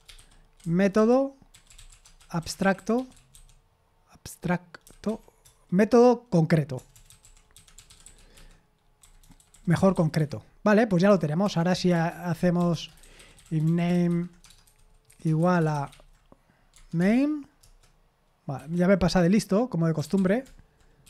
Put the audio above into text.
método abstracto, método concreto. Mejor concreto. Vale, pues ya lo tenemos. Ahora si hacemos if name igual a name, vale, ya me pasa de listo, como de costumbre.